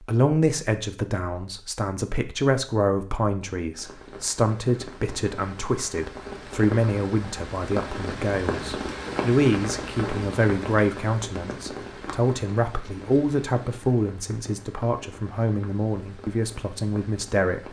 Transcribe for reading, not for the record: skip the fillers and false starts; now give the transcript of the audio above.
Along this edge of the downs stands a picturesque row of pine trees, stunted, bittered and twisted through many a winter by the upland gales. Louise, keeping a very grave countenance, told him rapidly all that had befallen since his departure from home in the morning, previous plotting with Miss Derrick,